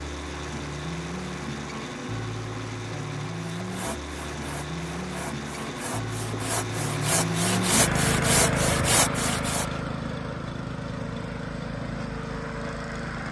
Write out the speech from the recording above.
(no speech)